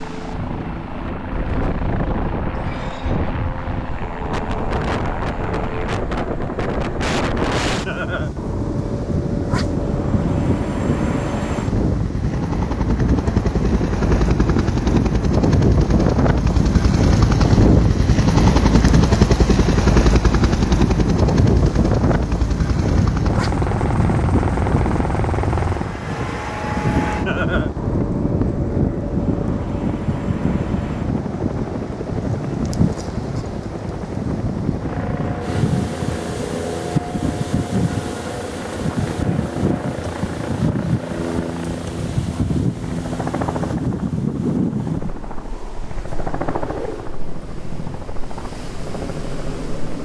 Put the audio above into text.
(no speech)